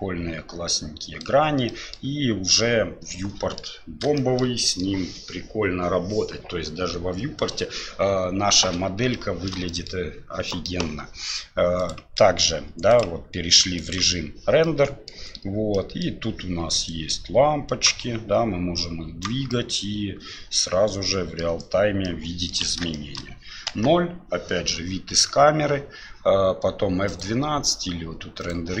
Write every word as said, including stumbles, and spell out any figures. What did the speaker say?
прикольные, классненькие грани. И уже вьюпорт бомбовый, с ним прикольно работать. То есть даже во вьюпорте э, наша моделька выглядит офигенно. Э, также, да, вот перешли в режим рендер. Вот, и тут у нас есть лампочки, да, мы можем их двигать и сразу же в реал-тайме видеть изменения. ноль, опять же, вид из камеры, потом эф двенадцать или вот тут рендер